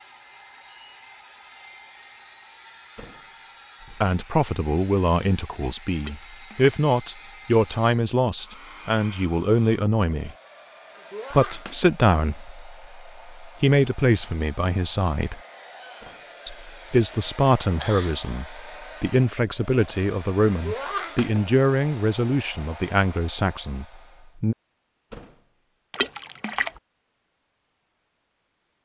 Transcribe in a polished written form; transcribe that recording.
And profitable will our intercourse be. If not, your time is lost, and you will only annoy me. But sit down." He made a place for me by his side. Is the Spartan heroism, the inflexibility of the Roman, the enduring resolution of the Anglo-Saxon,